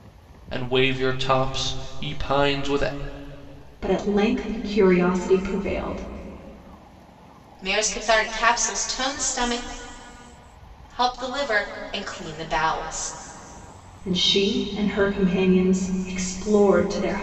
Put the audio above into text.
And wave your tops, ye pines, with it. But at length curiosity prevailed. Mare's cathartic capsules tone the stomach, help the liver, and clean the bowels. And she and her companions explored to their